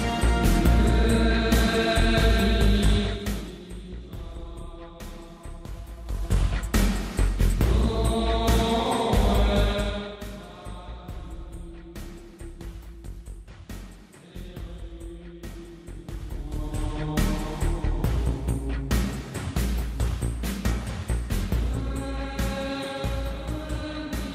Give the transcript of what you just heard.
(no speech)